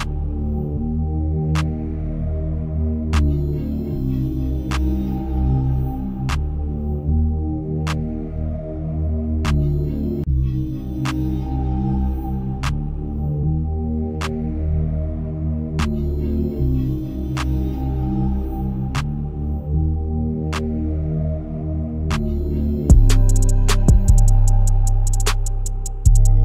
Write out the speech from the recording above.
(no speech)